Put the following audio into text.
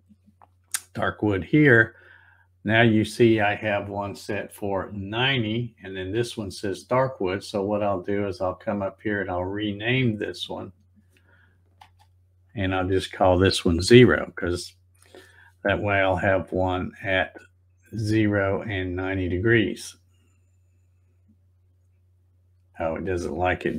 dark wood here. Now you see I have one set for 90, and then this one says dark wood. So what I'll do is I'll come up here and I'll rename this one. And I'll just call this one 0, because that way I'll have one at 0 and 90 degrees. Oh, it doesn't like it